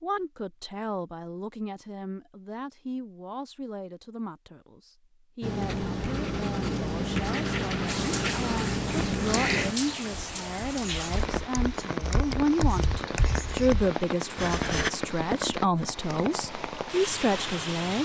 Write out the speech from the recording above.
One could tell by looking at him that he was related to the mud turtles. He had upper and lower shells like them, and could draw in his head and legs and tail when he wanted to. Through the biggest frog had stretched all his toes, he stretched his legs